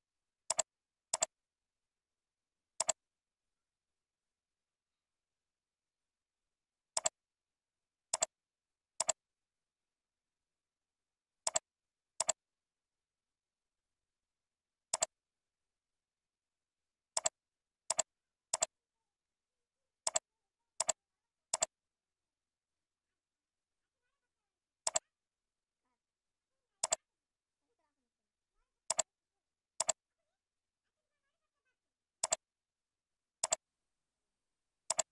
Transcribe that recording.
(no speech)